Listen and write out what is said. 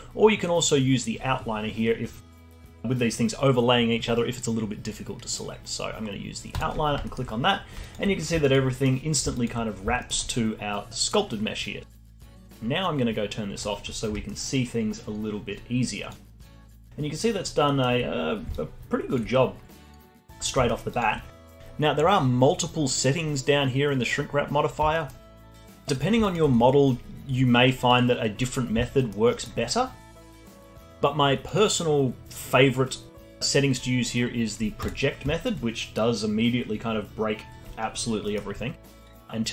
Or you can also use the outliner here if with these things overlaying each other if it's a little bit difficult to select. So I'm going to use the outliner and click on that, and you can see that everything instantly kind of wraps to our sculpted mesh here. Now I'm going to go turn this off just so we can see things a little bit easier. And you can see that's done a pretty good job straight off the bat. Now there are multiple settings down here in the shrink wrap modifier. Depending on your model, you may find that a different method works better. But my personal favorite settings to use here is the project method, which does immediately kind of break absolutely everything.